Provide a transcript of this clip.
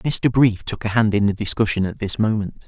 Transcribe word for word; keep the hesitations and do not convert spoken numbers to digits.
Mister Brief took a hand in the discussion at this moment.